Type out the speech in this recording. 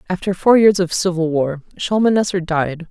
After 4 years of civil war, Shalmaneser died,